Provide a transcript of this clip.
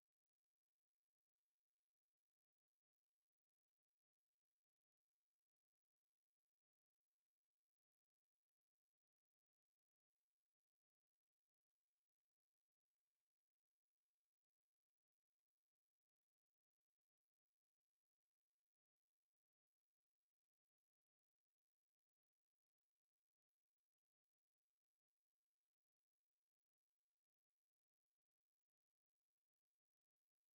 (no speech)